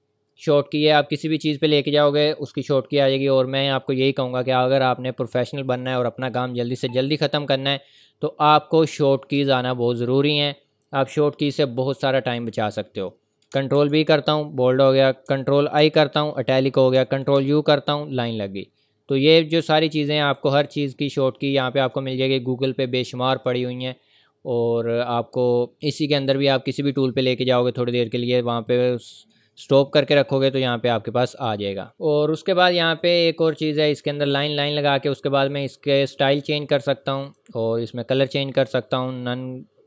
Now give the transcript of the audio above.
Short की है, आप किसी भी चीज़ पे लेके जाओगे उसकी शॉर्ट की आ जाएगी। और मैं आपको यही कहूँगा कि अगर आपने प्रोफेशनल बनना है और अपना काम जल्दी से जल्दी ख़त्म करना है तो आपको शॉर्ट कीज़ आना बहुत ज़रूरी हैं। आप शॉर्ट की से बहुत सारा टाइम बचा सकते हो। कंट्रोल भी करता हूँ, बोल्ड हो गया, कंट्रोल आई करता हूँ, इटैलिक हो गया, कंट्रोल यू करता हूँ, लाइन लग गई। तो ये जो सारी चीज़ें हैं आपको हर चीज़ की शॉर्ट की यहाँ पे आपको मिल जाएगी। गूगल पे बेशुमार पड़ी हुई हैं और आपको इसी के अंदर भी आप किसी भी टूल पे लेके जाओगे थोड़ी देर के लिए, वहाँ पे स्टॉप करके रखोगे तो यहाँ पे आपके पास आ जाएगा। और उसके बाद यहाँ पे एक और चीज़ है, इसके अंदर लाइन लगा के उसके बाद मैं इसके स्टाइल चेंज कर सकता हूँ और इसमें कलर चेंज कर सकता हूँ। नन